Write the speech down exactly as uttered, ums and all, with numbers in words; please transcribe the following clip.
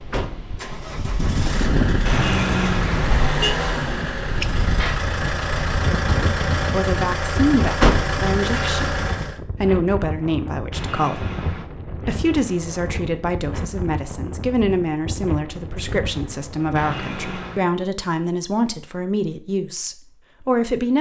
Or the vaccine bag or injection. I know no better name by which to call them. A few diseases are treated by doses of medicines given in a manner similar to the prescription system of our country, ground at a time than is wanted for immediate use. Or if it be